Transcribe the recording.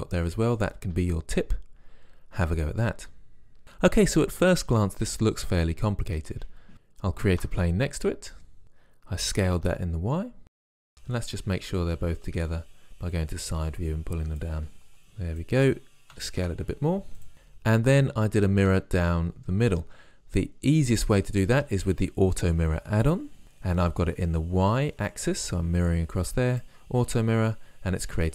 got there as well. That can be your tip. Have a go at that. Okay, so at first glance this looks fairly complicated. I'll create a plane next to it. I scaled that in the Y. And let's just make sure they're both together by going to side view and pulling them down. There we go. Scale it a bit more. And then I did a mirror down the middle. The easiest way to do that is with the Auto Mirror add-on. And I've got it in the Y axis, so I'm mirroring across there. Auto Mirror, and it's created